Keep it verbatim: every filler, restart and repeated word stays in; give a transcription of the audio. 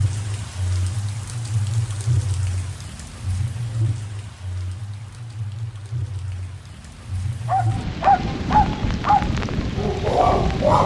(no speech)